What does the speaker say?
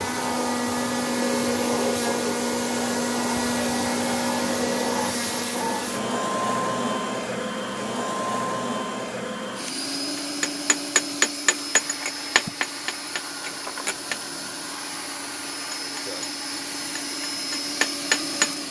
(no speech)